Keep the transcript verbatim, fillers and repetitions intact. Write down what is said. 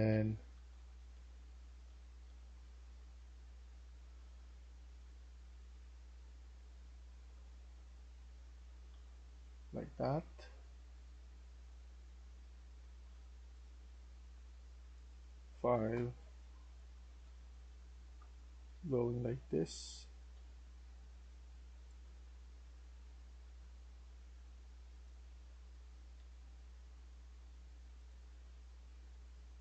and like that. File, going like this.